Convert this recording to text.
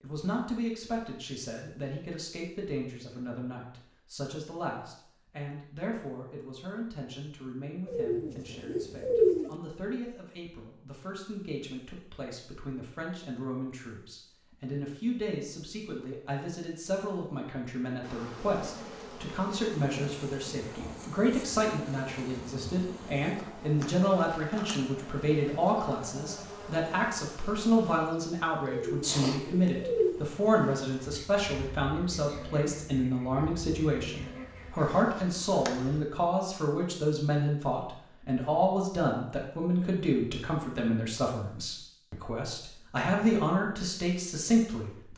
It was not to be expected, she said, that he could escape the dangers of another night, such as the last, and therefore it was her intention to remain with him and share his fate. On the 30th of April, the first engagement took place between the French and Roman troops, and in a few days subsequently I visited several of my countrymen at their request, to concert measures for their safety. Great excitement naturally existed, and, in the general apprehension which pervaded all classes, that acts of personal violence and outrage would soon be committed, the foreign residents especially found themselves placed in an alarming situation. Her heart and soul were in the cause for which those men had fought, and all was done that women could do to comfort them in their sufferings. I have the honor to state succinctly